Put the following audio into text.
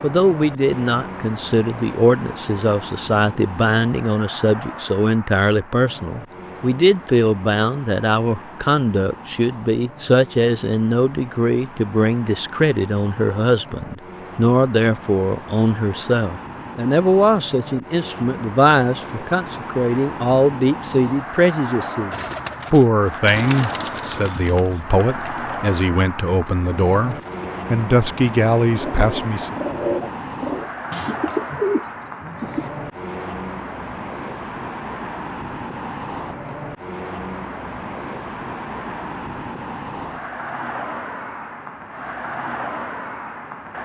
For though we did not consider the ordinances of society binding on a subject so entirely personal, we did feel bound that our conduct should be such as in no degree to bring discredit on her husband, nor therefore on herself. There never was such an instrument devised for consecrating all deep-seated prejudices. "Poor thing," said the old poet, as he went to open the door. "And dusky galleys pass me so."